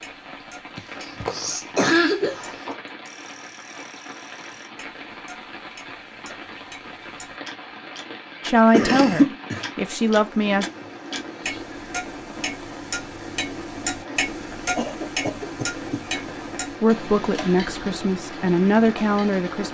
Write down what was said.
Shall I tell her, if she loved me as... Worth booklet next Christmas, and another calendar the Christmas